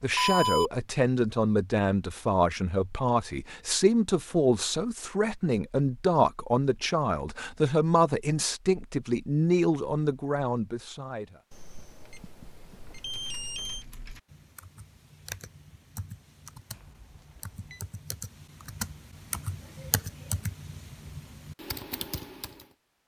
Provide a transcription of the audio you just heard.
The shadow attendant on Madame Defarge and her party seemed to fall so threatening and dark on the child that her mother instinctively kneeled on the ground beside her.